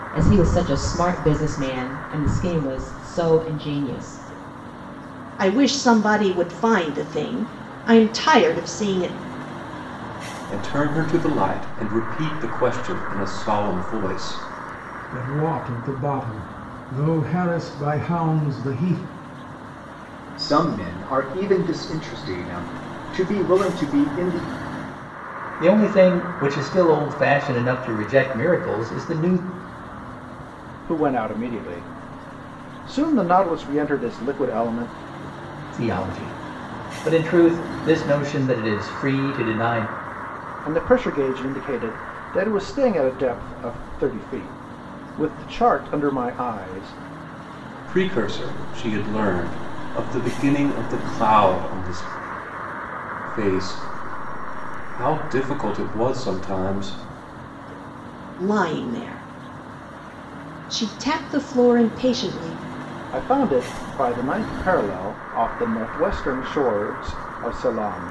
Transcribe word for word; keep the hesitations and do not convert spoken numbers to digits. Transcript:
as he was such a smart businessman and the scheme was so ingenious. I wish somebody would find the thing. I am tired of seeing it. And turn her to the light and repeat the question in a solemn voice. That walk at the bottom, though harassed by hounds the heath. Some men are even disinterested enough to be willing to be in the... The only thing which is still old-fashioned enough to reject miracles is the new... Who went out immediately. Soon the Nautilus re-entered its liquid element. Theology. But in truth, this notion that it is free to deny... And the pressure gauge indicated that it was staying at a depth of thirty feet, with the chart under my eyes. Precursor, she had learned, of the beginning of the cloud on this face. How difficult it was sometimes. Lying there. She tapped the floor impatiently. I found it by the ninth parallel off the northwestern shores of Ceylon.